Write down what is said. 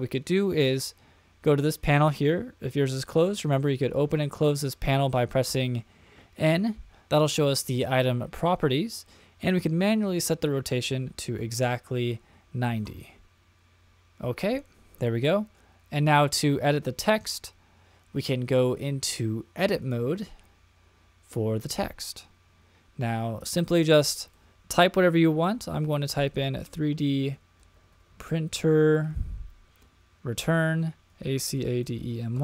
we could do is go to this panel here. If yours is closed, remember you could open and close this panel by pressing N. That'll show us the item properties, and we can manually set the rotation to exactly 90. Okay, there we go. And now to edit the text, we can go into edit mode for the text. Now simply just type whatever you want. I'm going to type in 3D printer return ACADEMY